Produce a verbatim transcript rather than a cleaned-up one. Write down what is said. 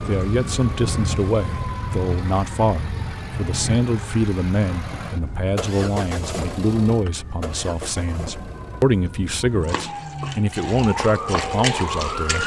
They are yet some distance away, though not far, for the sandaled feet of the men and the pads of the lions make little noise upon the soft sands. Hoarding a few cigarettes, and if it won't attract those pouncers out there,